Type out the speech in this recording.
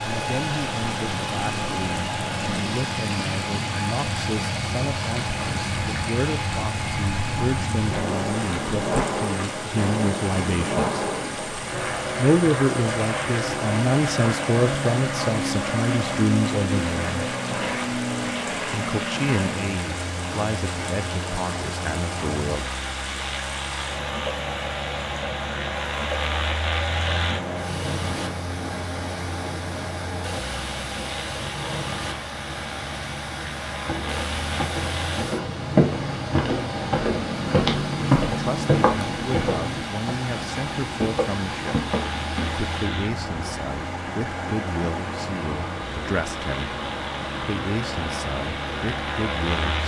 Then he entered the last room and looked and marveled, and Noxus, son of Antiphus, the word of prophecy, urged him to remain to afflict him with libations. No river is like this, and none sends forth from itself such mighty streams over the land. In Colchian Aean lies at the edge of Pontus and of the world. Trust that you can do it well when we have sent her forth from the ship. With Pleiasius' son, with goodwill, she will address him. Pleiasius' son, with goodwill,